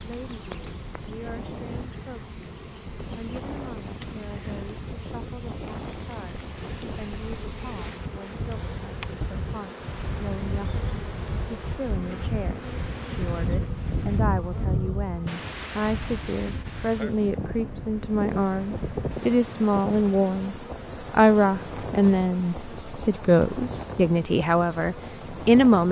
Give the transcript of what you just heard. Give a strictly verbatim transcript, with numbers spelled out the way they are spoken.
Lady dear, we are strange folks here, and even among us there are those who shuffle the pack of cards and read the palm when silver might be put upon it. Rolia, sit still in your chair," she ordered, "and I will tell you when." I sit here. Presently it creeps into my arms. It is small and warm. I rock, and then it goes. Dignity, however. In a moment